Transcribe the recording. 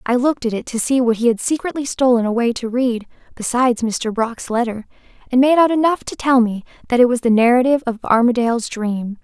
I looked at it to see what he had secretly stolen away to read, besides Mr. Brock's letter, and made out enough to tell me that it was the narrative of Armadale's dream.